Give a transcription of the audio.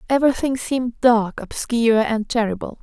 Everything seemed dark, obscure and terrible.